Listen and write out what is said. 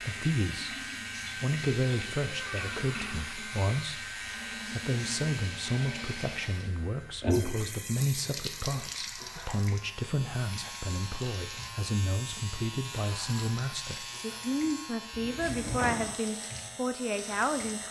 Of these, one of the very first that occurred to me was that there is seldom so much perfection in works composed of many separate parts, upon which different hands have been employed, as in those completed by a single master. Sick me for fever before I have been 48 hours in